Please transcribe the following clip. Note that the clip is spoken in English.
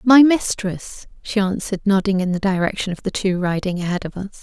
"My mistress," she answered, nodding in the direction of the two riding ahead of us.